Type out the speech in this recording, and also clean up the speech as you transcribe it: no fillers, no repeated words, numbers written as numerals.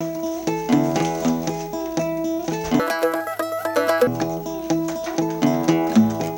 (no speech)